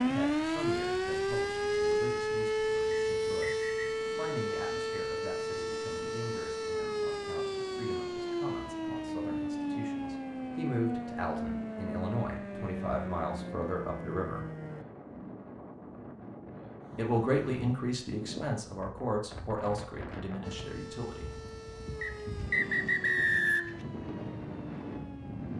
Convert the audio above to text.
some years been publishing the religious newspapers in Bush, finding the atmosphere of that city becoming dangerous to him on account of the freedom of his comments upon Southern institutions. He moved to Alton, in Illinois, 25 miles further up the river. It will greatly increase the expense of our courts, or else greatly diminish their utility.